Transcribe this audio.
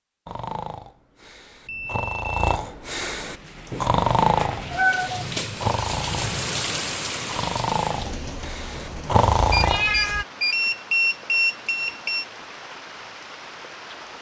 (no speech)